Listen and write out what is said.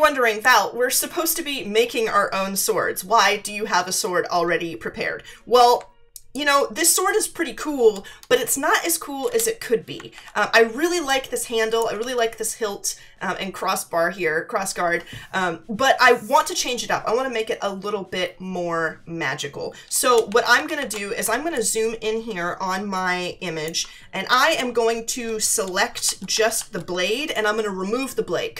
Wondering, Val, we're supposed to be making our own swords. Why do you have a sword already prepared? Well, you know, this sword is pretty cool, but it's not as cool as it could be. I really like this handle. I really like this hilt and crossbar here, crossguard, but I want to change it up. I want to make it a little bit more magical. So what I'm going to do is I'm going to zoom in here on my image, and I am going to select just the blade, and I'm going to remove the blade.